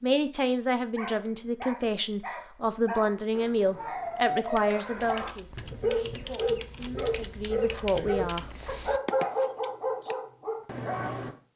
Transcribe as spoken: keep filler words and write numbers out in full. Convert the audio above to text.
Many times I have been driven to the confession of the blundering Emile. It requires ability to make what we seem agree with what we are.